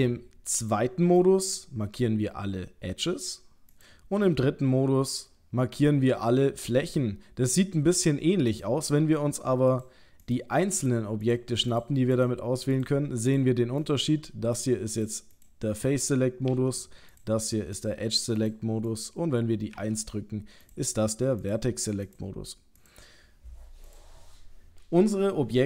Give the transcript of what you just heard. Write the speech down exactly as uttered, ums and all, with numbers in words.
Im zweiten Modus markieren wir alle Edges und im dritten Modus markieren wir alle Flächen. Das sieht ein bisschen ähnlich aus, wenn wir uns aber die einzelnen Objekte schnappen, die wir damit auswählen können, sehen wir den Unterschied. Das hier ist jetzt der Face Select Modus, das hier ist der Edge Select Modus und wenn wir die eins drücken, ist das der Vertex Select Modus. Unsere Objekte